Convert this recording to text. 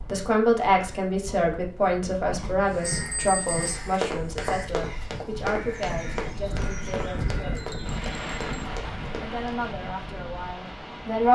The scrambled eggs can be served with points of asparagus, truffles, mushrooms, etc., which are prepared just as they are prepared. And then another after a while. Then